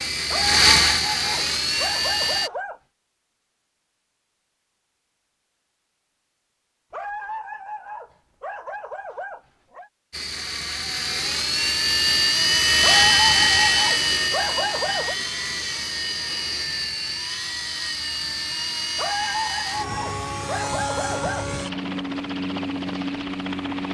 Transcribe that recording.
(no speech)